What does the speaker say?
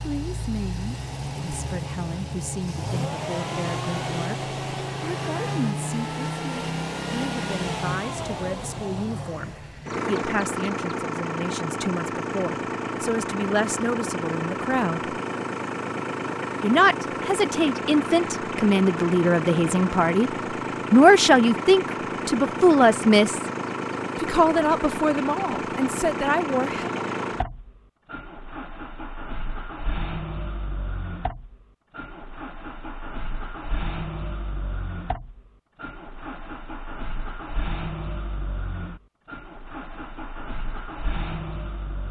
Please, ma'am, whispered Helen, who seemed to think the whole affair good work. Your guardian seekers here. He had been advised to wear the school uniform. He had passed the entrance examinations 2 months before, so as to be less noticeable in the crowd. Do not hesitate, infant, commanded the leader of the hazing party. Nor shall you think to befool us, miss. He called it out before them all, and said that I wore him.